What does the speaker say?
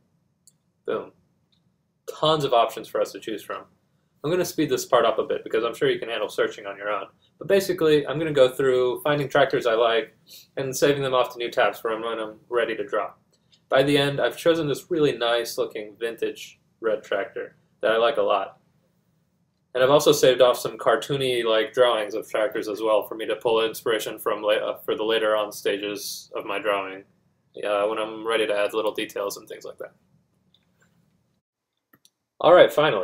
Boom. Tons of options for us to choose from. I'm going to speed this part up a bit because I'm sure you can handle searching on your own. But basically, I'm going to go through finding tractors I like and saving them off to new tabs for when I'm ready to draw. By the end, I've chosen this really nice looking vintage red tractor that I like a lot. And I've also saved off some cartoony like drawings of tractors as well for me to pull inspiration from for the later on stages of my drawing when I'm ready to add little details and things like that. Alright, finally.